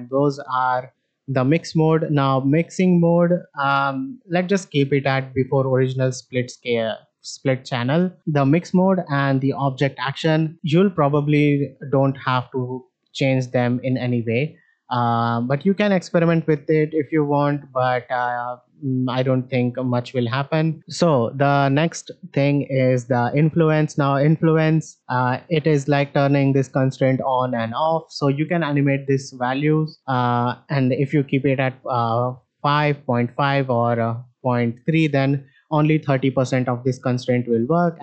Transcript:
those are the mix mode. Now mixing mode, let's just keep it at before original split channel. The mix mode and the object action, you'll probably don't have to change them in any way, but you can experiment with it if you want, but I don't think much will happen. So the next thing is the influence. Now influence, it is like turning this constraint on and off, so you can animate these values, and if you keep it at 5.5 or 0.3, then only 30% of this constraint will work,